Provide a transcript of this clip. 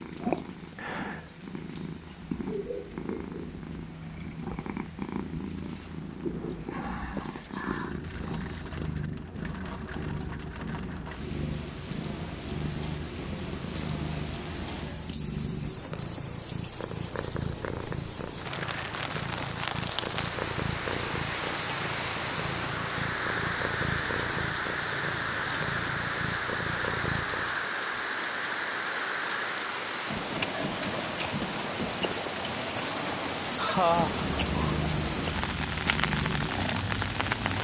(no speech)